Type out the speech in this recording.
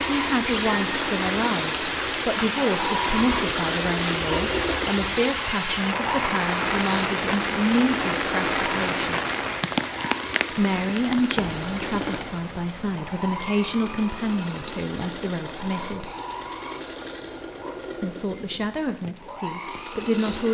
He had a wife still alive, but divorce was permitted by the Roman law, and the fierce passions of the time demanded an immediate gratification. Mary and Jane travelled side by side with an occasional companion or two as the road permitted. They sought the shadow of an excuse, but did not